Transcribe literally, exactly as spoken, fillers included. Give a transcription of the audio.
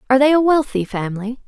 Are they a wealthy family?